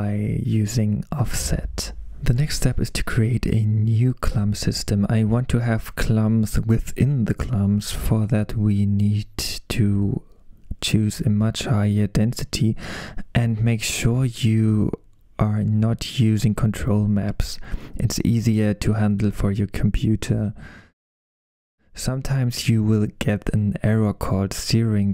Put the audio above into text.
by using offset. The next step is to create a new clump system. I want to have clumps within the clumps. For that we need to choose a much higher density and make sure you are not using control maps. It's easier to handle for your computer. Sometimes you will get an error called steering